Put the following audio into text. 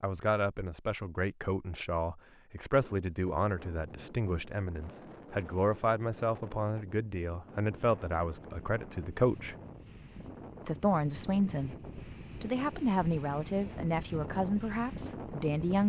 I was got up in a special great coat and shawl, expressly to do honor to that distinguished eminence, had glorified myself upon it a good deal, and had felt that I was a credit to the coach. The Thorns of Swainson. Do they happen to have any relative, a nephew or cousin perhaps? A dandy young